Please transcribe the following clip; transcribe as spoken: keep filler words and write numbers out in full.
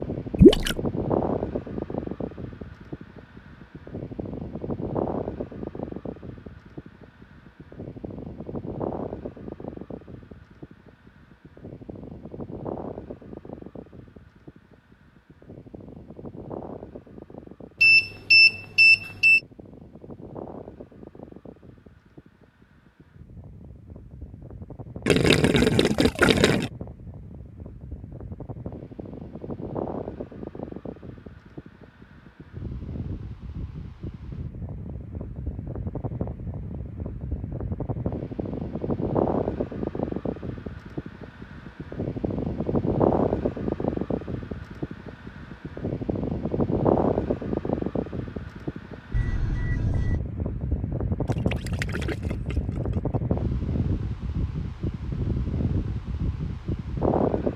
(no speech)